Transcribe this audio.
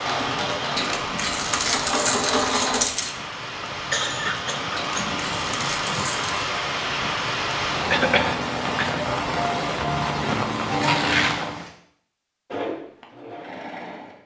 (no speech)